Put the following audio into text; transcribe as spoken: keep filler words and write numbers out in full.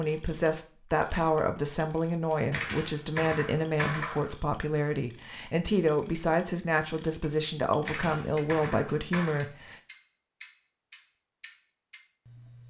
possessed that power of dissembling annoyance which is demanded in a man who courts popularity, and Tito, besides his natural disposition to overcome ill will by good humour,